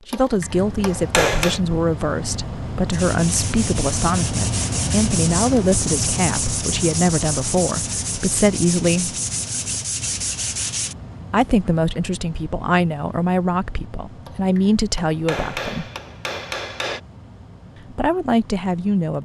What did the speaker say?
She felt as guilty as if their positions were reversed, but to her unspeakable astonishment, Anthony not only lifted his cap, which he had never done before, but said easily, "I think the most interesting people I know are my rock people, and I mean to tell you about them. But I would like to have you know about